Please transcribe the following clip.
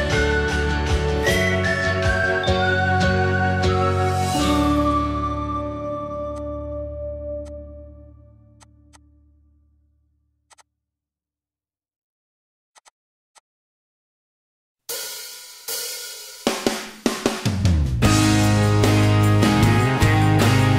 (no speech)